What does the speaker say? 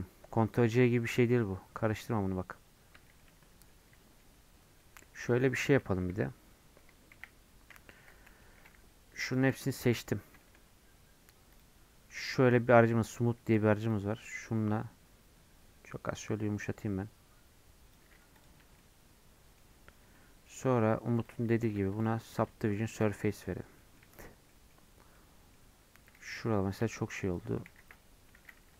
Ctrl C gibi bir şey değil bu. Karıştırma bunu bak. Şöyle bir şey yapalım bir de. Şunun hepsini seçtim. Şöyle bir aracımız, Smooth diye bir aracımız var. Şununla çok az şöyle yumuşatayım ben. Sonra Umut'un dediği gibi buna Subdivision Surface verelim. Şurada mesela çok şey oldu.